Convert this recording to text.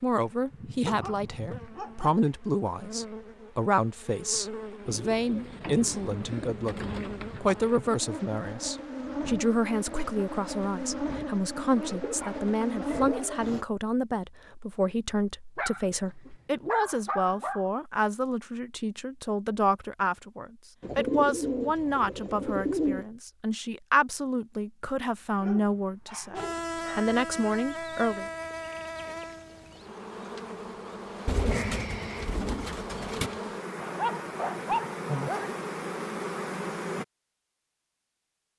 Moreover, he had light hair, prominent blue eyes, a round face, was vain, insolent, and good-looking, quite the reverse of Marius. She drew her hands quickly across her eyes, and was conscious that the man had flung his hat and coat on the bed before he turned to face her. It was as well, for, as the literature teacher told the doctor afterwards, it was one notch above her experience, and she absolutely could have found no word to say. And the next morning, early,